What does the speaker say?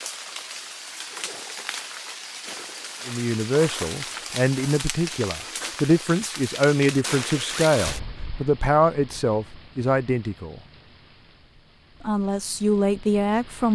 in the universal and in the particular. The difference is only a difference of scale, but the power itself is identical. Unless you laid the egg from